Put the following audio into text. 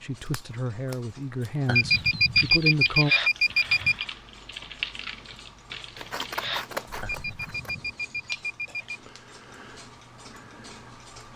She twisted her hair with eager hands. She put in the comb.